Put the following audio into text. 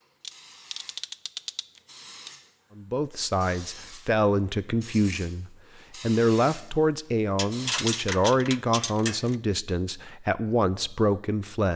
On both sides fell into confusion, and there left towards Aeon, which had already got on some distance, at once broke and fled.